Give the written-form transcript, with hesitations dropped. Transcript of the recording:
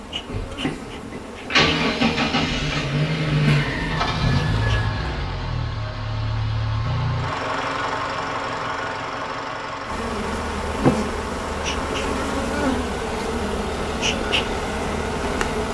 (no speech)